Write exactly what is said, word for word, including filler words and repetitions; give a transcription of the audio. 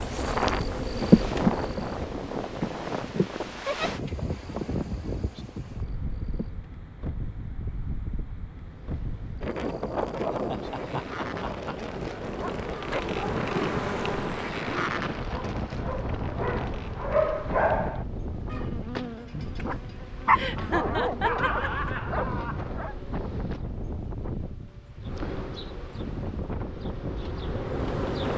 (no speech)